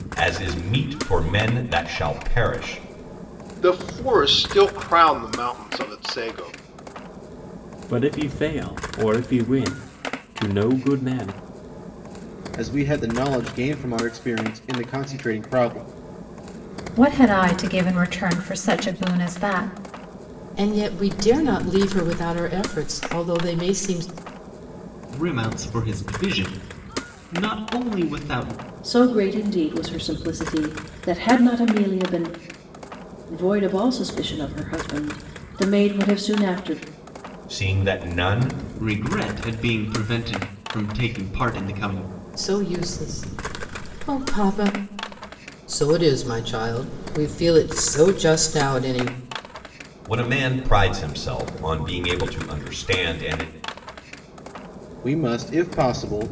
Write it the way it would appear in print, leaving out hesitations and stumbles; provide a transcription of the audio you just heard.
as is meet for men that shall perish. The forests still crown the mountains of Otsego. But if ye fail, or if ye win, to no good man. As we had the knowledge gained from our experience in the concentrating problem. What had I to give in return for such a boon as that? And yet we dare not leave her without our efforts, although they may seem remounts for his division, not only without... So great indeed was her simplicity, that had not Amelia been void of all suspicion of her husband, the maid would have soon after... Seeing that none regret at being prevented from taking part in the coming. So useless. Oh, Papa. So it is, my child. We feel it so just now at any... When a man prides himself on being able to understand and... We must, if possible,